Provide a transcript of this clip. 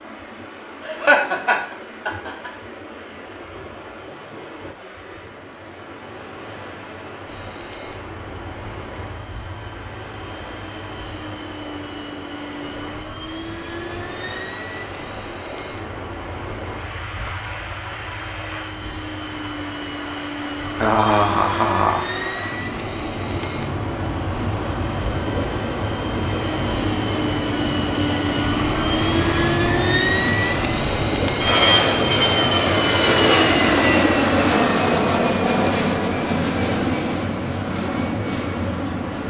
Ah,